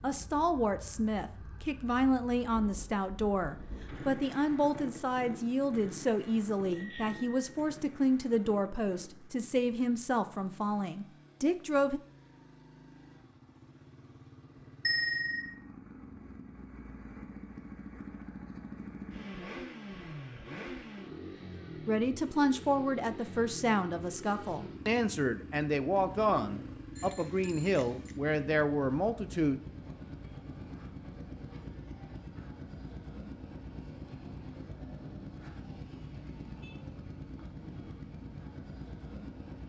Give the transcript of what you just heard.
A stalwart smith kicked violently on the stout door, but the unbolted sides yielded so easily that he was forced to cling to the door post to save himself from falling. Dick drove ready to plunge forward at the first sound of a scuffle. Answered, and they walked on, up a green hill where there were multitude.